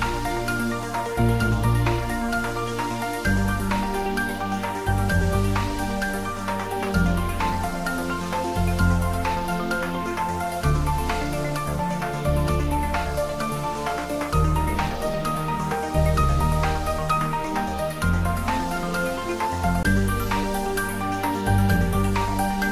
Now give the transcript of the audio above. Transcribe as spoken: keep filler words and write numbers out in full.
(no speech)